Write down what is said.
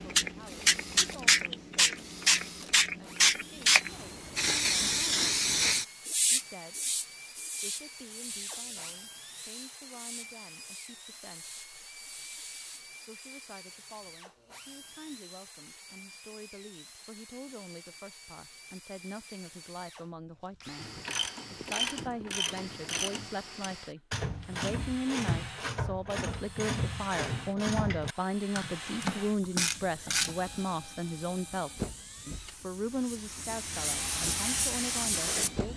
He said, if it be indeed thine own, change the rhyme again and keep the scent. So she recited the following. He was kindly welcomed, and his story believed, for he told only the first part, and said nothing of his life among the white men. Excited by his adventure, the boy slept lightly, and waking in the night, saw by the flicker of the fire Onawandah binding up a deep wound in his breast with wet moss and his own felt. For Reuben was a stout fellow, and thanks to Onawandah, his whole